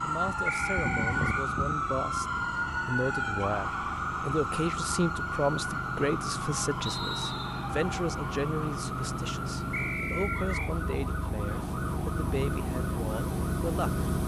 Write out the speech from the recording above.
The master of ceremonies was one boss, a noted wag, and the occasion seemed to promise the greatest facetiousness. Adventurers are generally superstitious, and all corresponding players that the baby had won were luck.